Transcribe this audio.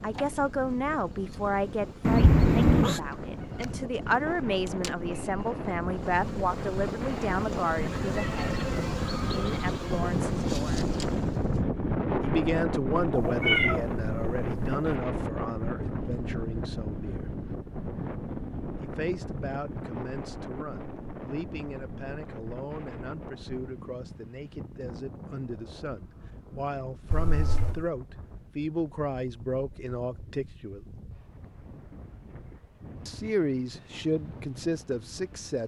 I guess I'll go now before I get frightened thinking about it. And to the utter amazement of the assembled family, Beth walked deliberately down the garden through the hedge, in at Lawrence's door. He began to wonder whether he had not already done enough for honor in venturing so near. He faced about and commenced to run, leaping in a panic alone and unpursued across the naked desert under the sun, while from his throat feeble cries broke inarticulate. The series should consist of 6 sets